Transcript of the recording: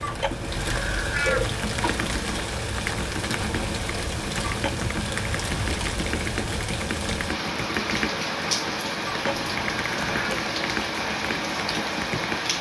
(no speech)